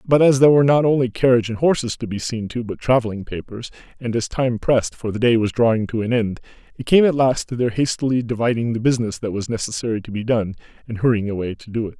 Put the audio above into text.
But as there were not only carriage and horses to be seen to, but travelling papers, and as time pressed, for the day was drawing to an end, it came at last to their hastily dividing the business that was necessary to be done, and hurrying away to do it.